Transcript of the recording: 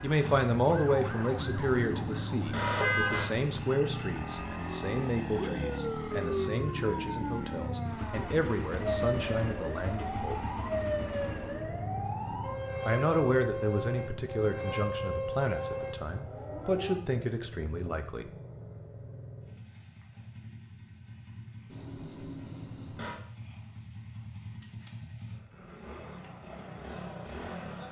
You may find them all the way from Lake Superior to the sea, with the same square streets, the same maple trees, and the same churches and hotels, and everywhere the sunshine of the land of hope. I am not aware that there was any particular conjunction of the planets at the time, but should think it extremely likely.